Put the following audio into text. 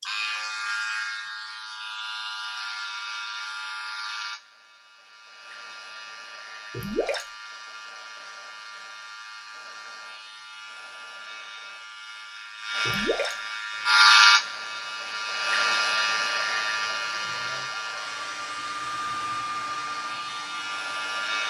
(no speech)